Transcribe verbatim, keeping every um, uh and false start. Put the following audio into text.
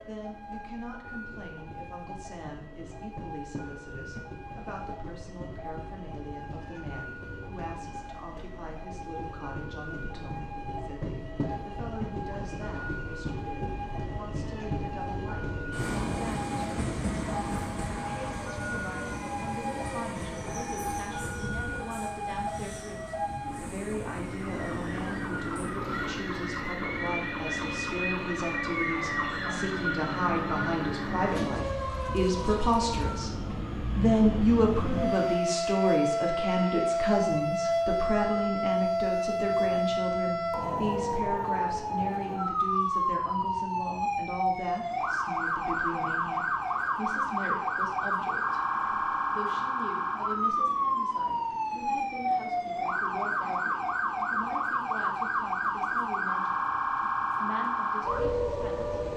Then you cannot complain if Uncle Sam is equally solicitous about the personal paraphernalia of the man who asks to occupy his little cottage on the Potomac, said he. The fellow who does that, Mister Bibb, wants to lead a double life. The very idea of a man who deliberately chooses public life as the sphere of his activities, seeking to hide behind his private life, is preposterous. Then you approve of these stories of candidates' cousins, the prattling anecdotes of their grandchildren, these paragraphs narrating the doings of their uncles-in-law, and all that, sneered the bibliomaniac. Missus Merrick was obdurate, though she knew of a Missus Handyside, who had been housekeeper to Lord Dowry, who might be glad to come to the Surrey mansion. A man of discreet talent,